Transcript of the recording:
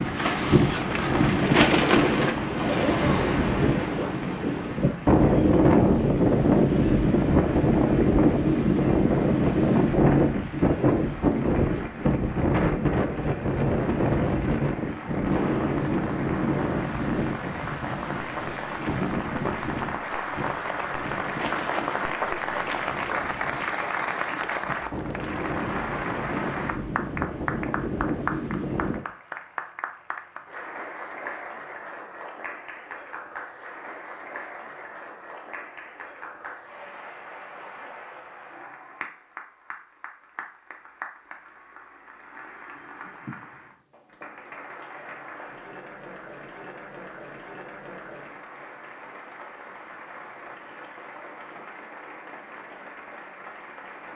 (no speech)